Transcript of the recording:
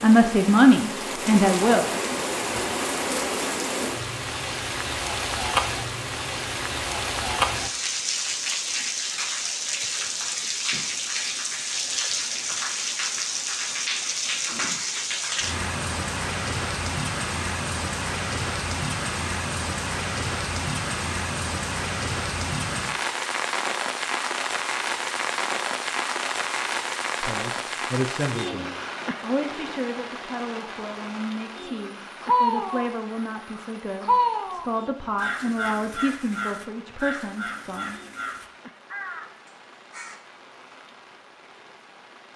I must save money, and I will. What is Semblable? Always be sure that the kettle is full when you make tea, or the flavor will not be so good. Scald the pot and allow a teaspoonful for each person. Gone.